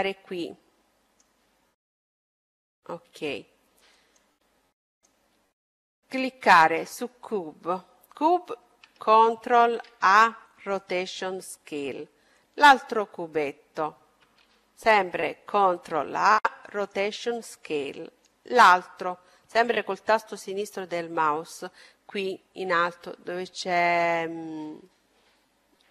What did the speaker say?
qui. Ok. Cliccare su Cube. Cube, Ctrl A, Rotation Scale. L'altro cubetto. Sempre Ctrl A, Rotation Scale. L'altro, sempre col tasto sinistro del mouse, qui in alto dove c'è